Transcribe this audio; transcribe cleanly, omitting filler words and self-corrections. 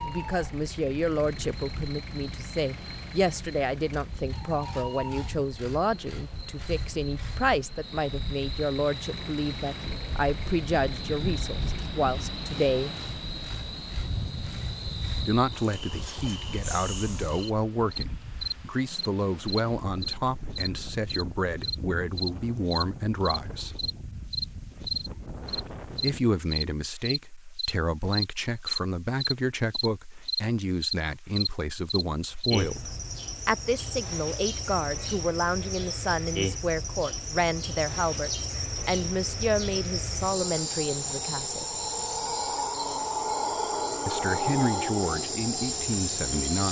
Because, monsieur, your lordship will permit me to say, yesterday I did not think proper when you chose your lodging to fix any price that might have made your lordship believe that I prejudged your resources, whilst today... Do not let the heat get out of the dough while working. Grease the loaves well on top and set your bread where it will be warm and rise. If you have made a mistake, tear a blank check from the back of your checkbook and use that in place of the one spoiled. At this signal, 8 guards who were lounging in the sun in the square court ran to their halberds, and Monsieur made his solemn entry into the castle. Mr. Henry George in 1879.